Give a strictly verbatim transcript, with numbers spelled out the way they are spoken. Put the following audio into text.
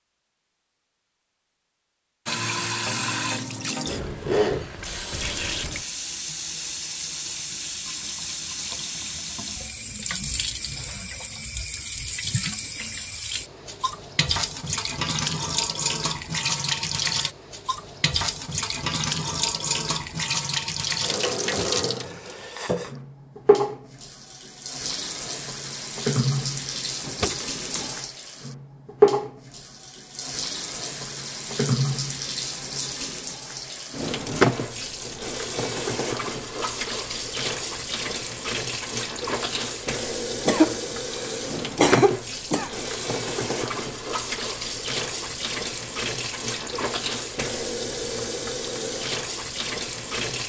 (no speech)